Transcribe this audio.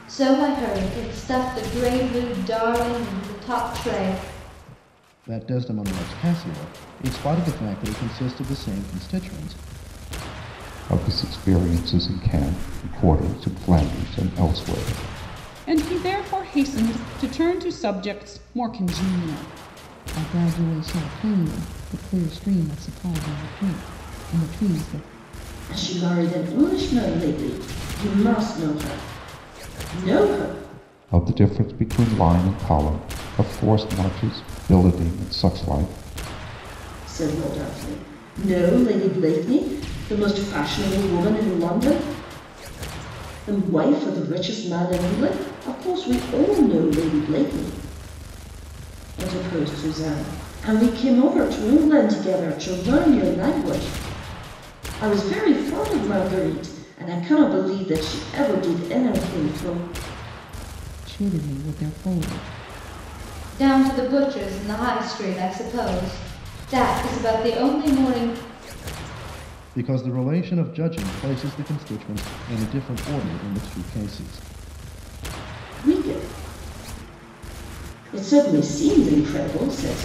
So I hurried and stuffed the grey blue darling into the top tray. That Desdemona loves Cassio, in spite of the fact that it consists of the same constituents. Of his experiences in camp, in quarters, in Flanders, and elsewhere. And he therefore hastened to turn to subjects more congenial. I gradually saw plainly the clear stream that supplied me with drink, and the trees that... She married an Englishman lately. You must know her. Know her. Of the difference between line and column, of forced marches, billeting, and such like. Said Lord Anthony. No, Lady Blakeney, the most fashionable woman in London, the wife of the richest man in England. Of course, we all know Lady Blakeney, interposed Suzanne, and we came over to England together to learn your language. I was very fond of Marguerite, and I cannot believe that she ever did anything from... Treated me with their favour. Down to the butcher's in the High Street, I suppose. That is about the only morning... Because the relation of judging places the constituents in a different order in the two cases. Wicked. It certainly seems incredible, said